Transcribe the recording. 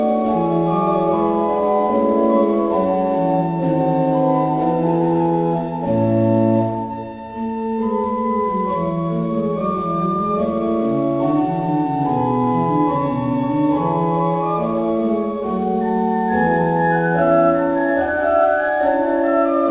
(no speech)